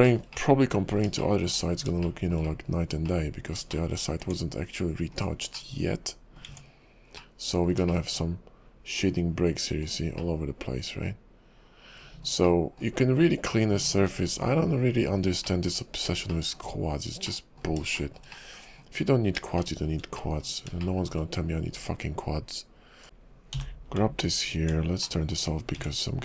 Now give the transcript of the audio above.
Probably comparing to other sites gonna look, you know, like night and day, because the other site wasn't actually retouched yet. So we're gonna have some shading breaks here, you see, all over the place, right? So you can really clean a surface. I don't really understand this obsession with quads. It's just bullshit. If you don't need quads, you don't need quads. And no one's gonna tell me I need fucking quads. Grab this here. Let's turn this off because I'm